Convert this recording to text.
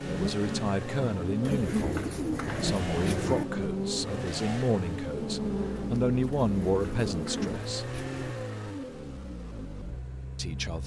There was a retired colonel in uniform. Some were in frock coats, others in morning coats, and only one wore a peasant's dress. Each other